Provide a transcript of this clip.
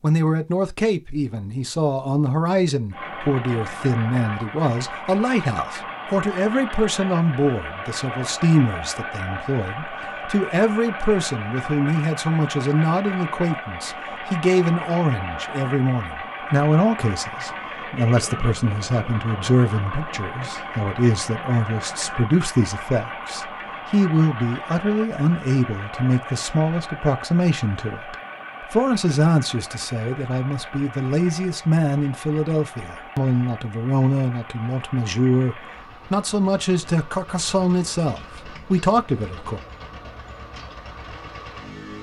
When they were at North Cape, even, he saw on the horizon, poor dear thin man that he was, a lighthouse. For to every person on board the several steamers that they employed, to every person with whom he had so much as a nodding acquaintance, he gave an orange every morning. Now, in all cases, unless the person has happened to observe in pictures how it is that artists produce these effects, he will be utterly unable to make the smallest approximation to it. Florence's aunts used to say that I must be the laziest man in Philadelphia. Well, not to Verona, not to Montmajour, not so much as to Carcassonne itself. We talked of it, of course.